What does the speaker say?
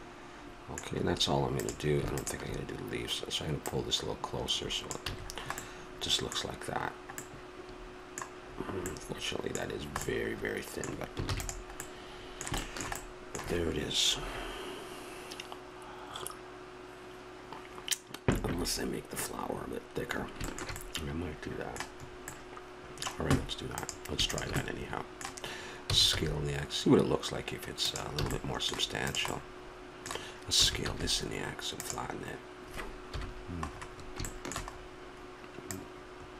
Okay, and that's all I'm going to do. I don't think I'm going to do leaves, so I'm going to pull this a little closer so it just looks like that. Unfortunately, that is very, very thin, but there it is. Unless I make the flower a bit thicker, I might do that. All right, let's do that. Let's try that anyhow. Scale the X. See what it looks like if it's a little bit more substantial. Let's scale this in the X and flatten it.